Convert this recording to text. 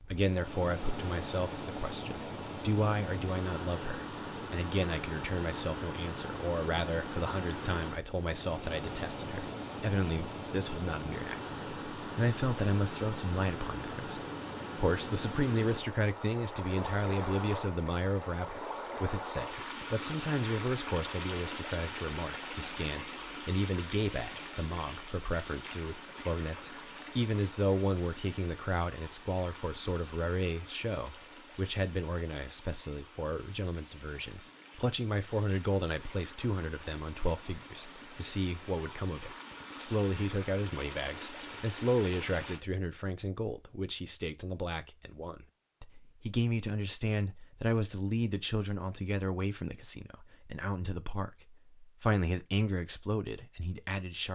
Again, therefore, I put to myself the question, do I or do I not love her? And again, I could return myself no answer, or rather, for the 100th time, I told myself that I detested her. Evidently, this was not a mere accident, and I felt that I must throw some light upon matters. Of course, the supremely aristocratic thing is to be entirely oblivious of the mire of rap with its say, but sometimes a reverse course may be aristocratic to remark, to scan, and even to gape at the mob for preference through lorgnette, even as though one were taking the crowd and its squalor for a sort of rare show, which had been organized especially for a gentleman's diversion. Clutching my 400 gold, and I placed 200 of them on 12 figures, to see what would come of it. Slowly he took out his money bags, and slowly attracted 300 francs in gold, which he staked on the black and won. He gave me to understand that I was to lead the children altogether away from the casino, and out into the park. Finally his anger exploded, and he added sharply,